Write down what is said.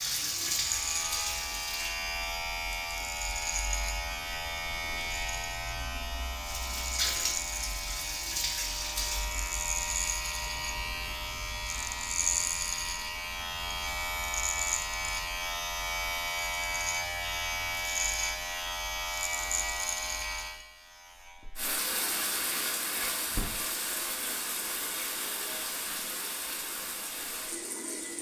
(no speech)